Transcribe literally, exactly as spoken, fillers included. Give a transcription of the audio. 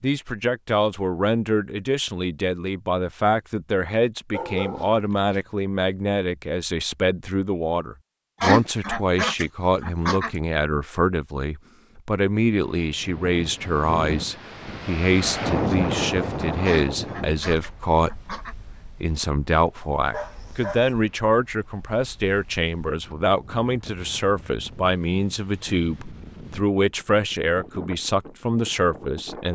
These projectiles were rendered additionally deadly by the fact that their heads became automatically magnetic as they sped through the water. Once or twice she caught him looking at her furtively, but immediately she raised her eyes, he hastily shifted his, as if caught in some doubtful act. Could then recharge her compressed air chambers without coming to the surface by means of a tube through which fresh air could be sucked from the surface and